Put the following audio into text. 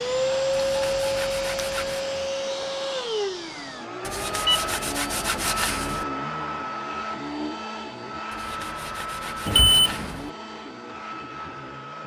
(no speech)